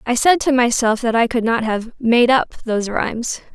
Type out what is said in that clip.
I said to myself that I could not have made up those rhymes.